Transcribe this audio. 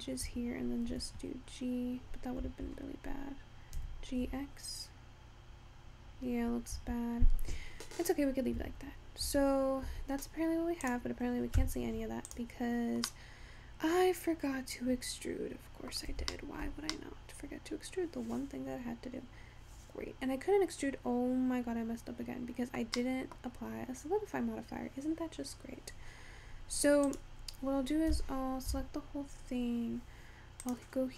just here and then just do G, but that would have been really bad. GX. Yeah, looks bad. It's okay, we could leave it like that. So that's apparently what we have, but apparently we can't see any of that because I forgot to extrude. Of course I did. Why would I not forget to extrude? The one thing that I had to do. Great. And I couldn't extrude. Oh my god, I messed up again because I didn't apply a solidify modifier. Isn't that just great? So what I'll do is I'll select the whole thing. I'll go